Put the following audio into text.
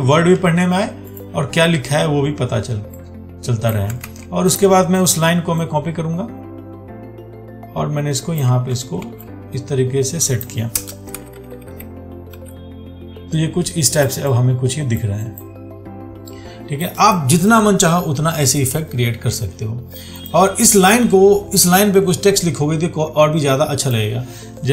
Word भी पढ़ने में आए और क्या लिखा है वो भी पता चलता रहे। और उसके बाद मैं उस लाइन को मैं कॉपी करूंगा और मैंने इसको यहाँ पे इसको इस तरीके से सेट किया, तो ये कुछ इस टाइप से अब हमें कुछ ही दिख रहा है। ठीक है, आप जितना मन चाहो उतना ऐसे इफेक्ट क्रिएट कर सकते हो। और इस लाइन पे कुछ टेक्स्ट लिखोगे तो और भी ज़्यादा अच्छा लगेगा।